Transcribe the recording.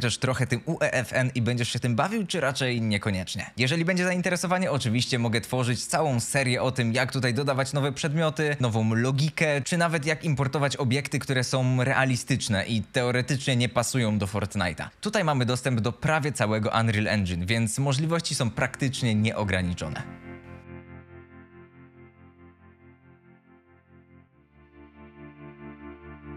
Chociaż trochę tym UEFN i będziesz się tym bawił, czy raczej niekoniecznie? Jeżeli będzie zainteresowanie, oczywiście mogę tworzyć całą serię o tym, jak tutaj dodawać nowe przedmioty, nową logikę, czy nawet jak importować obiekty, które są realistyczne i teoretycznie nie pasują do Fortnite'a. Tutaj mamy dostęp do prawie całego Unreal Engine, więc możliwości są praktycznie nieograniczone.